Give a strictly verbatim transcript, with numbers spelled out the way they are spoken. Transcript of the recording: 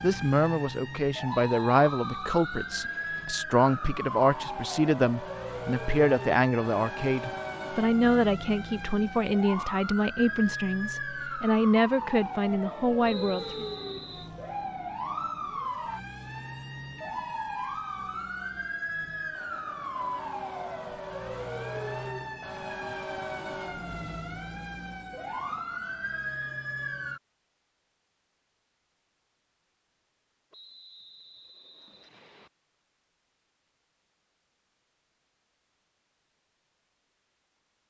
This murmur was occasioned by the arrival of the culprits. A strong picket of archers preceded them, and appeared at the angle of the arcade. But I know that I can't keep twenty-four Indians tied to my apron strings, and I never could find in the whole wide world